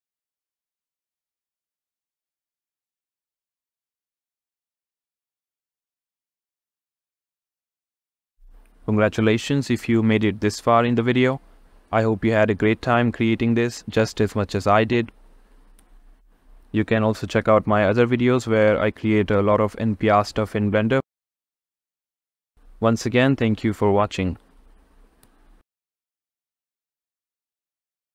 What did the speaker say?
Congratulations if you made it this far in the video. I hope you had a great time creating this just as much as I did. You can also check out my other videos where I create a lot of NPR stuff in Blender. Once again, thank you for watching.